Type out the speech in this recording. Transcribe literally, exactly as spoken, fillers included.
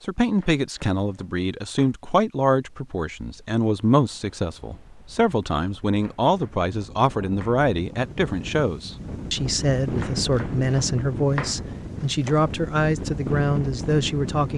Sir Peyton Pigott's kennel of the breed assumed quite large proportions and was most successful, several times winning all the prizes offered in the variety at different shows. She said with a sort of menace in her voice, and she dropped her eyes to the ground as though she were talking